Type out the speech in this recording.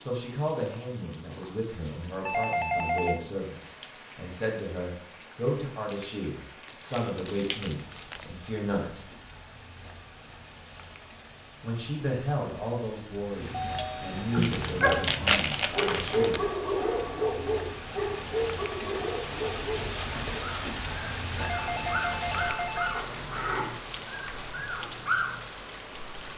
So she called a handmaid that was with her in her apartment by way of service, and said to her, "Go to Ardashir, son of the great king, and fear not." When she beheld all those warriors, and knew that they were in arms to Ardashir,